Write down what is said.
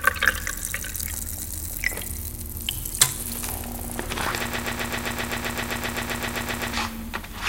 (no speech)